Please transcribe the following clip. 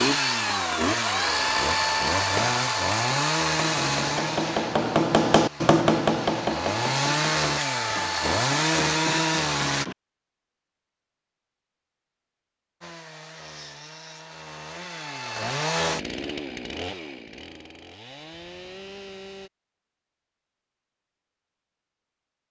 (no speech)